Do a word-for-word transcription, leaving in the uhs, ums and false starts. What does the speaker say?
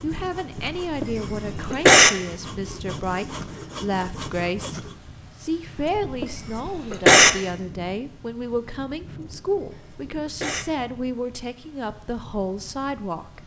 "You haven't any idea what a crank he is, Mister Bright," laughed Grace. "She fairly snarled at us the other day when we were coming from school, because she said we were taking up the whole sidewalk.